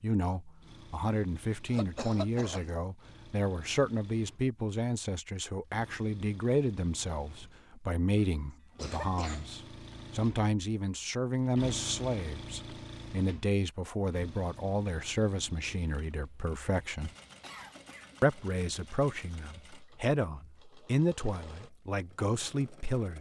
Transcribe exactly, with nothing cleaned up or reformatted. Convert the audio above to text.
you know, one hundred fifteen or twenty years ago, there were certain of these people's ancestors who actually degraded themselves by mating with the Hans, sometimes even serving them as slaves in the days before they brought all their service machinery to perfection. Rep rays approaching them, head on, in the twilight, like ghostly pillars